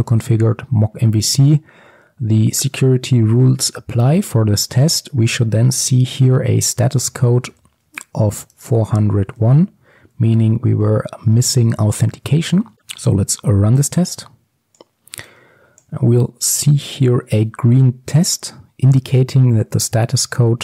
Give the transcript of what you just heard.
configured mock MVC, the security rules apply for this test. We should then see here a status code of 401, meaning we were missing authentication. So let's run this test. We'll see here a green test indicating that the status code